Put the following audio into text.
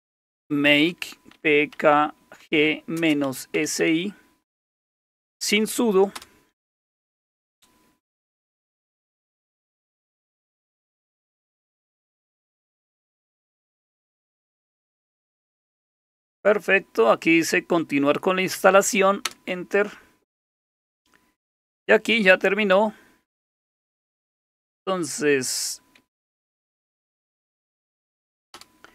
make pkg-si sin sudo perfecto. Aquí dice continuar con la instalación, enter, y aquí ya terminó. Entonces